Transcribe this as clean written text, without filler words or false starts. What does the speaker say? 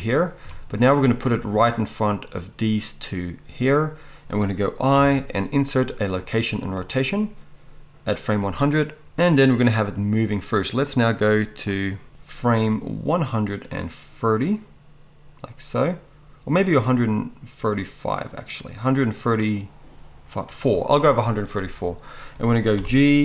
here, but now we're going to put it right in front of these two here. And we're going to go I and insert a location and rotation at frame 100. And then we're going to have it moving first. Let's now go to frame 130, like so. Or maybe 135 actually, 134. I'll go over 134. And we're going to go G,